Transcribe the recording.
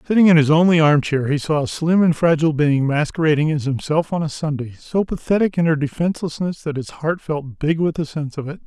Sitting in his only armchair, he saw a slim and fragile being masquerading as himself on a Sunday, so pathetic in her defenselessness that his heart felt big with the sense of it.